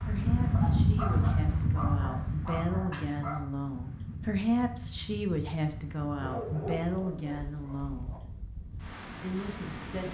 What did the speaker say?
Perhaps she would have to go out and battle again alone. And look, instead